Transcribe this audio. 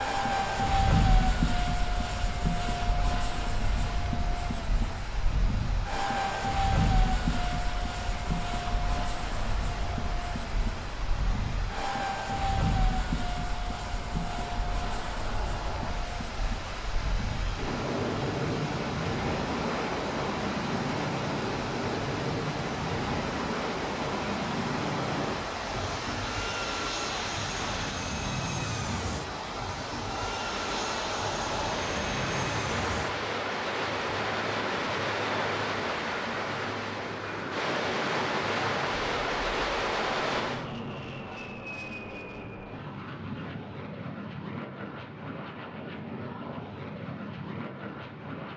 (no speech)